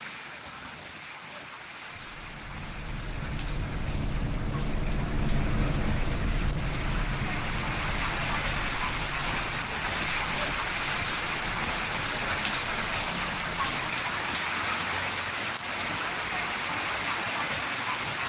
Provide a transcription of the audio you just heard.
(no speech)